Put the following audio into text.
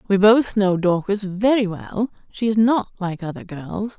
We both know Dorcas very well. She is not like other girls.